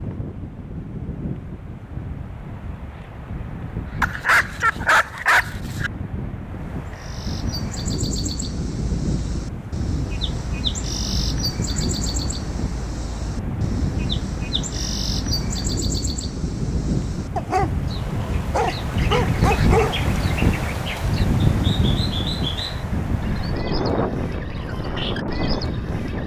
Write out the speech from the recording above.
(no speech)